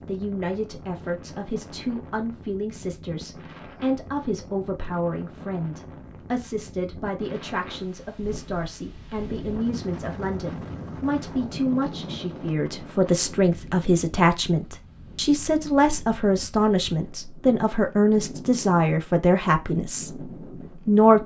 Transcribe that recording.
the united efforts of his two unfeeling sisters and of his overpowering friend, assisted by the attractions of Miss Darcy and the amusements of London, might be too much, she feared, for the strength of his attachment. She said less of her astonishment than of her earnest desire for their happiness. Nor